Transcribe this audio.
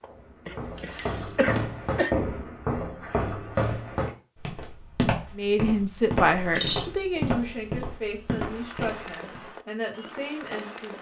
made him sit by her. Something in Grushenka's face suddenly struck him, and at the same instant